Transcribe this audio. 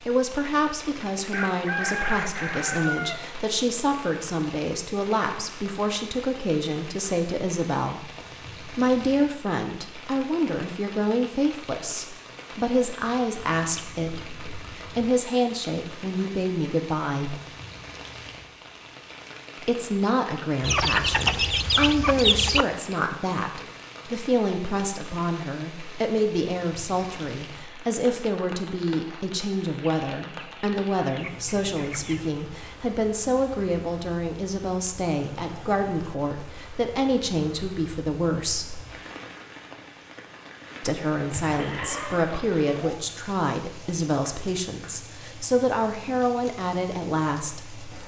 It was perhaps because her mind was oppressed with this image that she suffered some days to elapse before she took occasion to say to Isabel, "My dear friend, I wonder if you're growing faithless." But his eyes asked it, and his handshake when he bade me goodbye. It's not a grand passion. I'm very sure it's not that. The feeling pressed upon her. It made the air sultry, as if there were to be a change of weather, and the weather, socially speaking, had been so agreeable during Isabel's stay at Gardencourt that any change would be for the worse. At her in silence for a period which tried Isabel's patience, so that our heroine added at last,